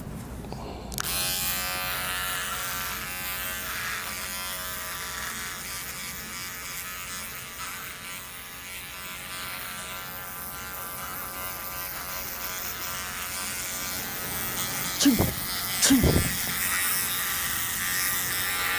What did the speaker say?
Choo, choo.